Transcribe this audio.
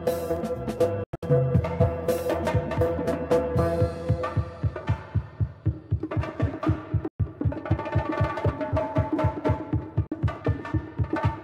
(no speech)